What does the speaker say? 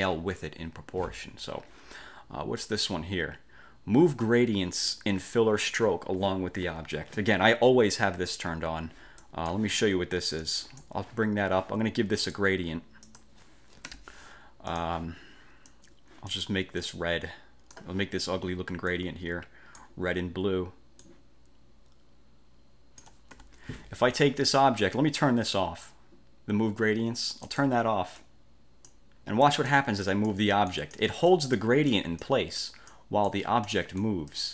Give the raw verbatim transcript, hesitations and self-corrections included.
with it in proportion. So uh, what's this one here? Move gradients in filler stroke along with the object. Again, I always have this turned on. Uh, let me show you what this is. I'll bring that up. I'm going to give this a gradient. Um, I'll just make this red. I'll make this ugly looking gradient here, red and blue. If I take this object, let me turn this off, the move gradients. I'll turn that off. And watch what happens as I move the object. It holds the gradient in place while the object moves.